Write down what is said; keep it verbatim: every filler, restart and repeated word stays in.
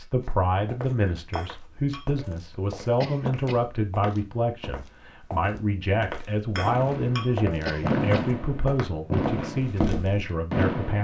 the pride of the ministers, whose business was seldom interrupted by reflection, might reject as wild and visionary every proposal which exceeded the measure of their capacity.